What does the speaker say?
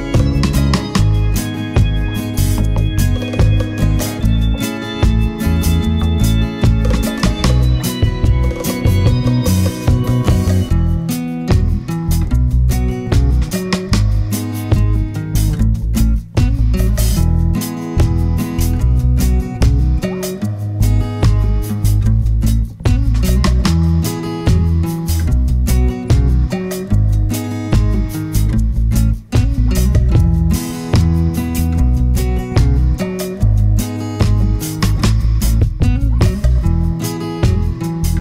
(no speech)